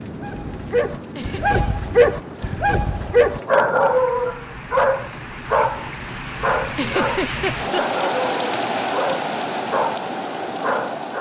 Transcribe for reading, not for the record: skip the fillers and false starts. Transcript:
(no speech)